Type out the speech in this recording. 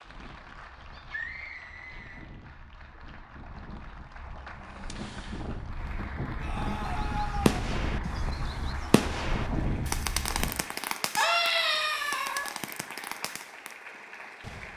(no speech)